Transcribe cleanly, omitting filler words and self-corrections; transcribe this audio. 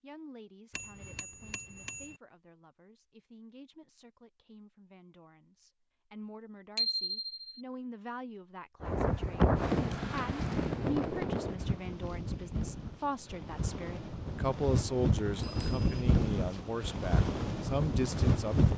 Young ladies counted it a point in the favor of their lovers if the engagement circlet came from Van Doren's, and Mortimer Darcy, knowing the value of that class of trade, had, when he purchased Mr. Van Doren's business, fostered that spirit. A couple of soldiers accompanying me on horseback some distance up the